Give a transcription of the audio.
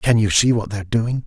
Can you see what they're doing?